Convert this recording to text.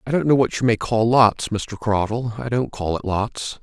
I don't know what you may call lots, Mr. Caudle. I don't call it lots.